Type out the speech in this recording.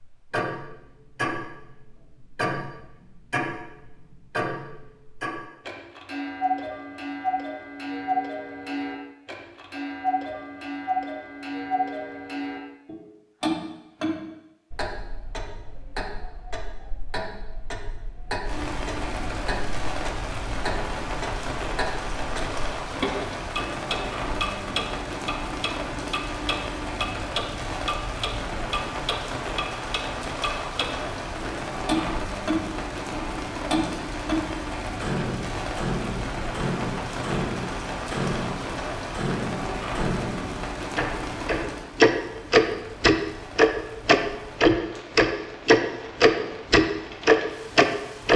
(no speech)